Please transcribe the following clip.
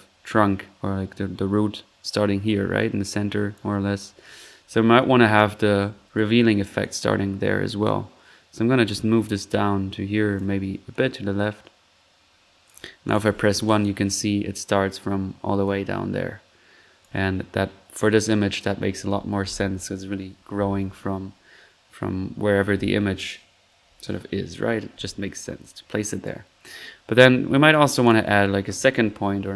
trunk, or like the root starting here, right in the center more or less. So I might want to have the revealing effect starting there as well. So I'm going to just move this down to here, maybe a bit to the left. Now if I press 1, you can see it starts from all the way down there. And that, for this image, that makes a lot more sense. It's really growing from wherever the image sort of is, right? It just makes sense to place it there. But then we might also want to add like a second point, or